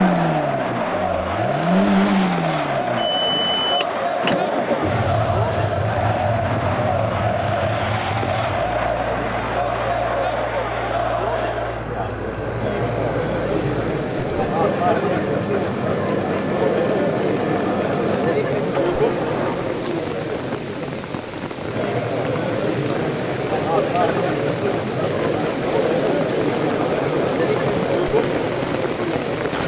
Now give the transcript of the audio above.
(no speech)